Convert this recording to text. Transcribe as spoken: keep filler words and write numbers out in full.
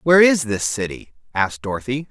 "Where is this city?" asked Dorothy.